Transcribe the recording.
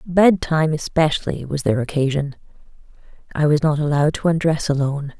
Bedtime especially was their occasion. I was not allowed to undress alone.